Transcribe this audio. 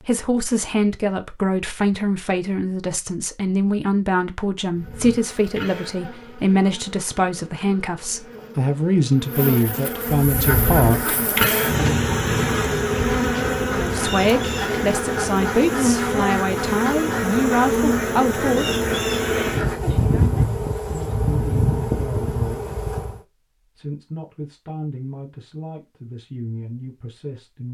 His horse's hand gallop growed fainter and fainter in the distance, and then we unbound poor Jim, set his feet at liberty, and managed to dispose of the handcuffs. I have reason to believe that Farmer Park... Swag, plastic side boots, flyaway tie, new rifle, old horse. Since notwithstanding my dislike to this union, you persist in